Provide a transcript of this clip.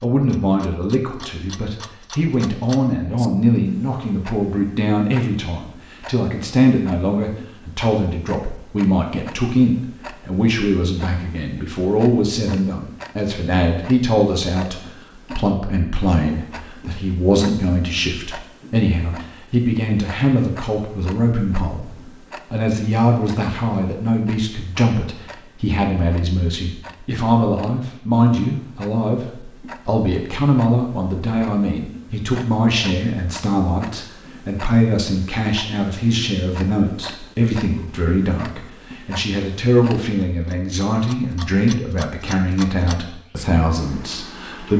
I wouldn't have minded a lick or two, but he went on and on, nearly knocking the poor brute down every time, till I could stand it no longer and told him to drop. We might get took in and wish we was back again before all was said and done. As for Dad, he told us out plump and plain that he wasn't going to shift. Anyhow, he began to hammer the colt with a roping pole, and as the yard was that high that no beast could jump it, he had him at his mercy. If I'm alive, mind you, alive, I'll be at Cunnamulla on the day I mean. He took my share and Starlight's and paid us in cash out of his share of the notes. Everything looked very dark, and she had a terrible feeling of anxiety and dread about the carrying it out. Thousands. The